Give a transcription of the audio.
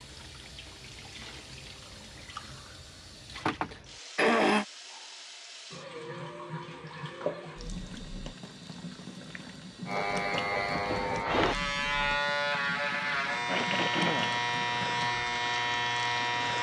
(no speech)